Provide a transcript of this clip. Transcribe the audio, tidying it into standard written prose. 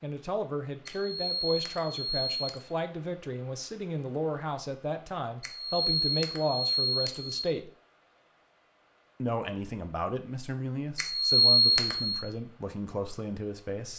and Tulliver had carried that boy's trouser patch like a flag to victory and was sitting in the lower house at that time, helping to make laws for the rest of the state. "Know anything about it, Mr. Mealyus?" said one of the policemen present, looking closely into his face.